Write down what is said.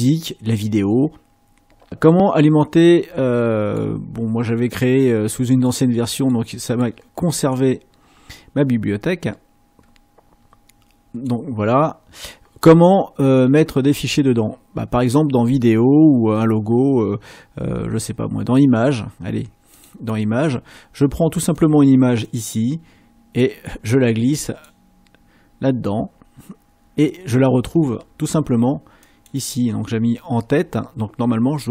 musique, la vidéo. Comment alimenter, bon moi j'avais créé sous une ancienne version, donc ça m'a conservé ma bibliothèque. Donc voilà. Comment mettre des fichiers dedans? Bah, par exemple dans vidéo ou un logo, je sais pas moi, dans images, allez, dans images, je prends tout simplement une image ici et je la glisse là-dedans et je la retrouve tout simplement ici. Donc j'ai mis en tête, donc normalement je